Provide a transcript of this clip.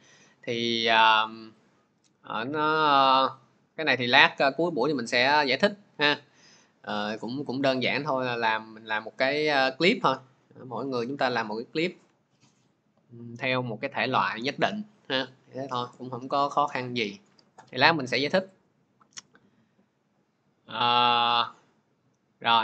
Thì cái này thì lát cuối buổi thì mình sẽ giải thích ha. Cũng đơn giản thôi, là mình làm một cái clip thôi. Mỗi người chúng ta làm một cái clip theo một cái thể loại nhất định ha. Thế thôi, cũng không có khó khăn gì. Thì lát mình sẽ giải thích. Rồi